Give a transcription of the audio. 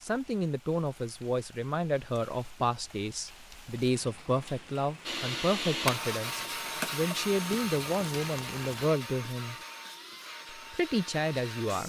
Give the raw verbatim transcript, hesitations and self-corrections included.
Something in the tone of his voice reminded her of past days, the days of perfect love and perfect confidence, when she had been the one woman in the world to him. "Pretty child as you are,